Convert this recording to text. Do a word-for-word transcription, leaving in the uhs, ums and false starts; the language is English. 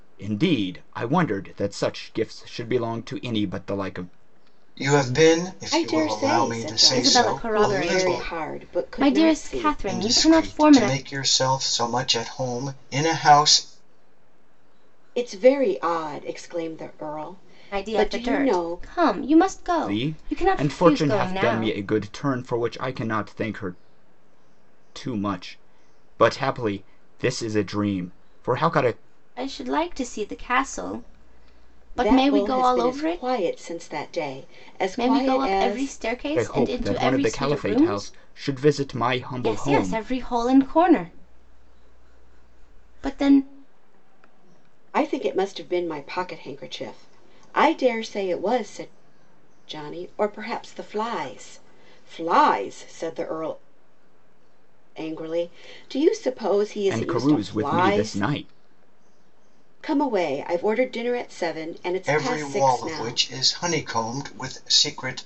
Indeed, I wondered that such gifts should belong to any but the like of... You have been, if I you will say, allow me to say Isabella so, a little hard, but could My dearest Catherine, you cannot form an... to make yourself so much at home in a house... It's very odd, exclaimed the Earl. Idea but do you dirt. know... Come, you must go. See? You cannot and fortune hath now. done me a good turn for which I cannot thank her too much. But happily, this is a dream, for how could I... I should like to see the castle. But that may we go all over it? Quiet since that day, as may quiet we go up as... every staircase I and into that every one of the Caliphate rooms? House should visit my humble yes, home. Yes, every hole and corner. But then... I think it must have been my pocket handkerchief. I dare say it was, said Johnny, or perhaps the flies. Flies, said the Earl angrily. Do you suppose he isn't used to flies? With me this night. Come away. I've ordered dinner at seven, and it's Every past six now. Every wall of which is honeycombed with secret